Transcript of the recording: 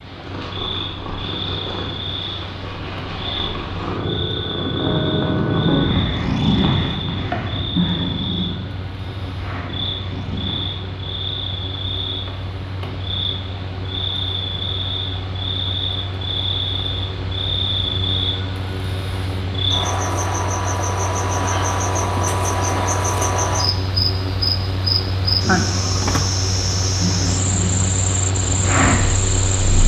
(no speech)